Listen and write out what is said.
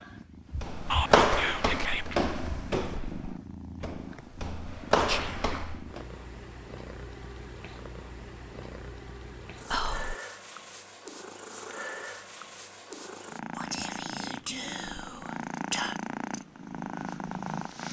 Whatever you do, don't